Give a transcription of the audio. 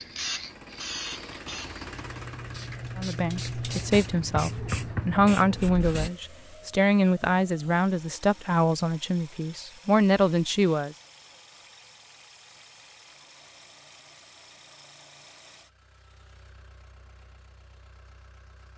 On the bank, it saved himself, and hung onto the window ledge, staring in with eyes as round as the stuffed owls on the chimney-piece, more nettled than she was.